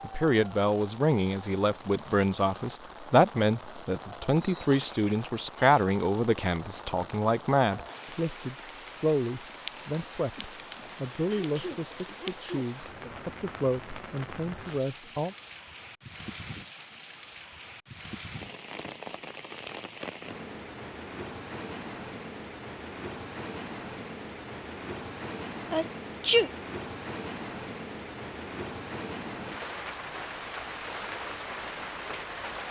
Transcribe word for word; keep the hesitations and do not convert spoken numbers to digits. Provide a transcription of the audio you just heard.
The period bell was ringing as he left Whitburn's office. That meant that the twenty-three students were scattering over the campus, talking like mad. Lifted, slowly, then swept. A burly lustrous six-foot tube up the slope and came to rest all Achoo!